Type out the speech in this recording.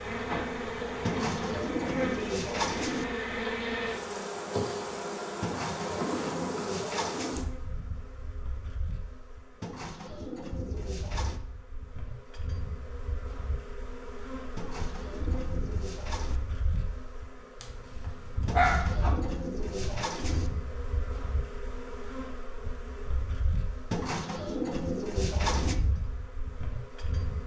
(no speech)